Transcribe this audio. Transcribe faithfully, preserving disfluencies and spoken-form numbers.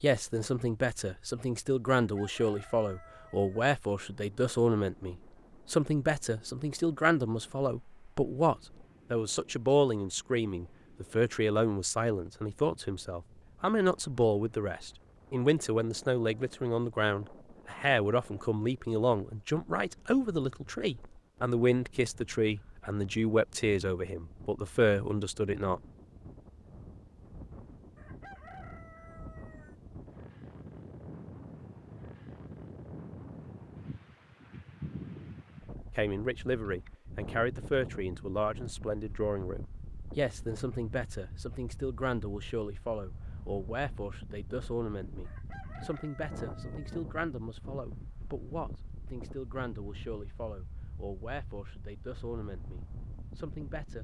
Yes, then something better, something still grander will surely follow, or wherefore should they thus ornament me? Something better, something still grander must follow. But what? There was such a bawling and screaming, the fir tree alone was silent, and he thought to himself, am I not to bawl with the rest? In winter, when the snow lay glittering on the ground, a hare would often come leaping along and jump right over the little tree. And the wind kissed the tree, and the dew wept tears over him, but the fir understood it not. Came in rich livery, and carried the fir tree into a large and splendid drawing room. Yes, then something better, something still grander will surely follow, or wherefore should they thus ornament me? Something better, something still grander must follow. But what? Something still grander will surely follow, or wherefore should they thus ornament me? Something better,